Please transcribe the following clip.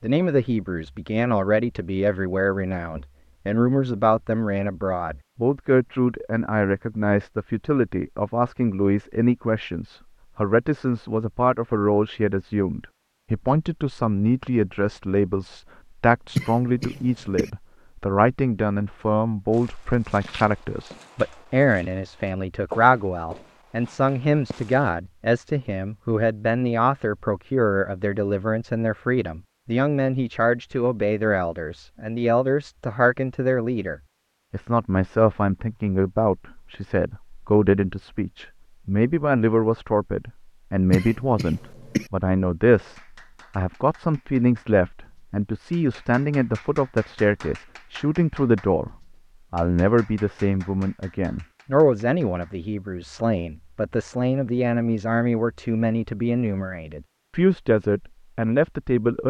The name of the Hebrews began already to be everywhere renowned, and rumors about them ran abroad. Both Gertrude and I recognized the futility of asking Louise any questions. Her reticence was a part of a role she had assumed. He pointed to some neatly addressed labels tacked strongly to each lid, the writing done in firm, bold print-like characters. But Aaron and his family took Raguel and sung hymns to God, as to him who had been the author-procurer of their deliverance and their freedom. The young men he charged to obey their elders, and the elders to hearken to their leader. "It's not myself I'm thinking about," she said, goaded into speech. "Maybe my liver was torpid, and maybe it wasn't, but I know this. I have got some feelings left, and to see you standing at the foot of that staircase, shooting through the door, I'll never be the same woman again." Nor was any one of the Hebrews slain, but the slain of the enemy's army were too many to be enumerated. Fused desert, and left the table